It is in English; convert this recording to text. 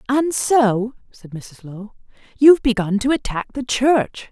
"And so," said Mrs. Lowe, "you've begun to attack the church.